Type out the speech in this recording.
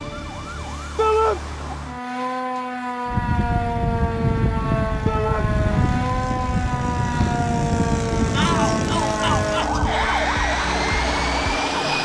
Tamam.